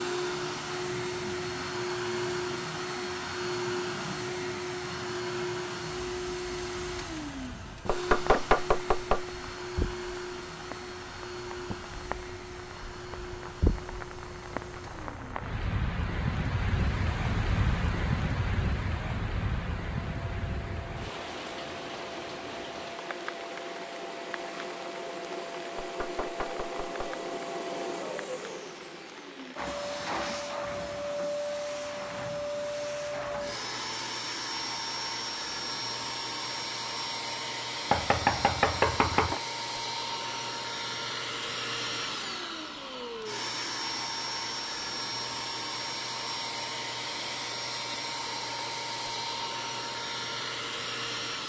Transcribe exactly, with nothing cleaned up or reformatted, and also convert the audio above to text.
(no speech)